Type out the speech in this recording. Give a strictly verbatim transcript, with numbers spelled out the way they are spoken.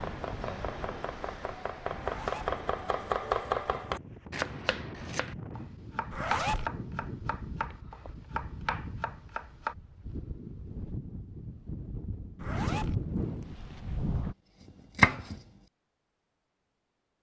(no speech)